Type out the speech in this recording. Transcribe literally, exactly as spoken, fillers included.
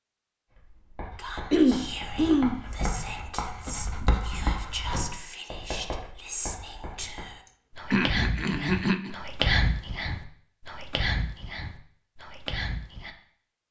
Can't be hearing the sentence you have just finished listening to. No, we can't. No, we can't. No, we can't. No, we can't. No, we can't.